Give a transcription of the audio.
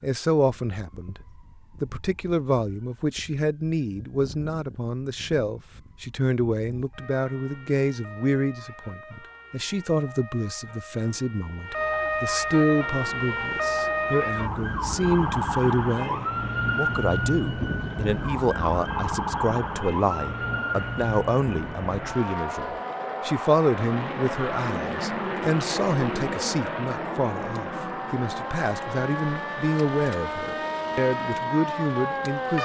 As so often happened, the particular volume of which she had need was not upon the shelf. She turned away and looked about her with a gaze of weary disappointment, as she thought of the bliss of the fancied moment, the still possible bliss. Her anger seemed to fade away. What could I do? In an evil hour I subscribed to a lie, and now only am I truly miserable. She followed him with her eyes, and saw him take a seat not far off. He must have passed without even being aware of her, with good-humored inquisition.